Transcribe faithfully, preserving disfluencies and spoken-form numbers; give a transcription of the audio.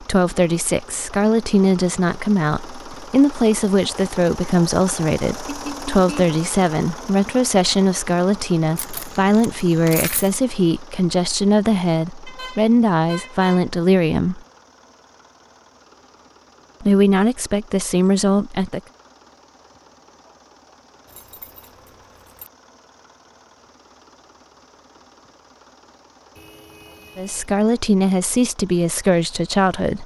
twelve thirty-six. Scarlatina does not come out, in the place of which the throat becomes ulcerated. twelve thirty-seven. Retrocession of scarlatina, violent fever, excessive heat, congestion of the head, reddened eyes, violent delirium. May we not expect the same result at the Scarlatina has ceased to be a scourge to childhood.